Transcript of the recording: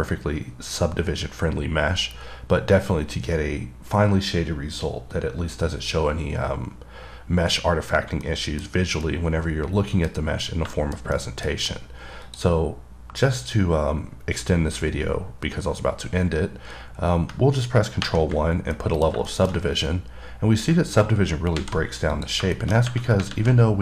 perfectly subdivision friendly mesh, but definitely to get a finely shaded result that at least doesn't show any mesh artifacting issues visually whenever you're looking at the mesh in the form of presentation. So just to extend this video, because I was about to end it, we'll just press Ctrl+1 and put a level of subdivision, and we see that subdivision really breaks down the shape, and that's because even though